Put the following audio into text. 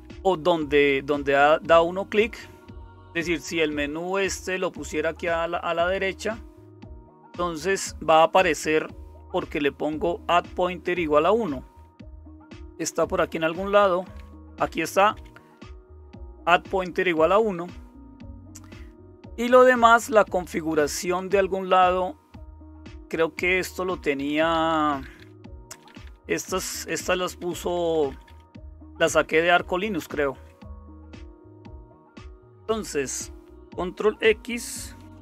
o donde da uno clic. Es decir, si el menú lo pusiera aquí a la derecha, entonces va a aparecer porque le pongo add pointer igual a 1. Está por aquí en algún lado. Aquí está add pointer igual a 1. Y lo demás, la configuración de algún lado, creo que esto lo tenía. Estas las puso, las saqué de Arco Linux, creo. Entonces, control X